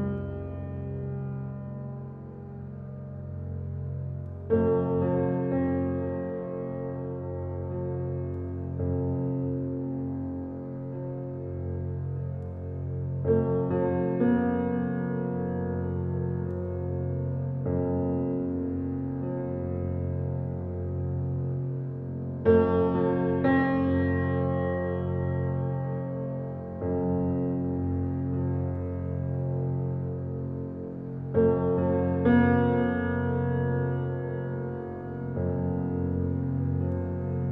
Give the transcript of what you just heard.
(no speech)